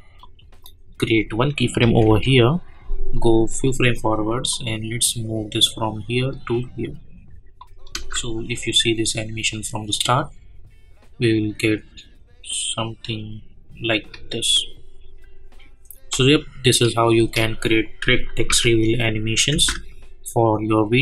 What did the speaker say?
Create one keyframe over here, go few frame forwards, and let's move this from here to here. So if you see this animation from the start, we will get something like this. So yep, this is how you can create text reveal animations for your video.